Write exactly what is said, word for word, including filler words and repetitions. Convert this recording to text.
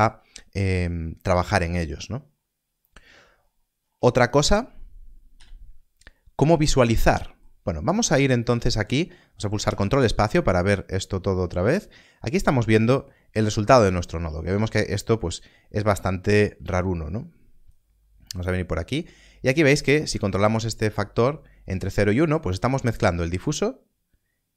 a eh, trabajar en ellos, ¿no? Otra cosa, ¿cómo visualizar? Bueno, vamos a ir entonces aquí, vamos a pulsar control espacio para ver esto todo otra vez. Aquí estamos viendo el resultado de nuestro nodo, que vemos que esto pues es bastante raruno, ¿no? Vamos a venir por aquí y aquí veis que si controlamos este factor entre cero y uno, pues estamos mezclando el difuso